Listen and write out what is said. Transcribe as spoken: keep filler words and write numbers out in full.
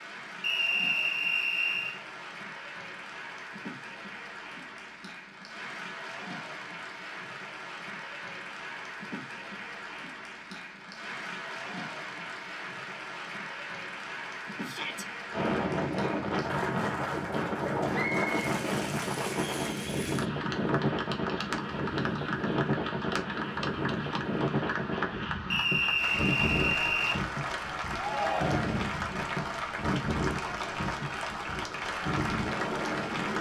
(no speech)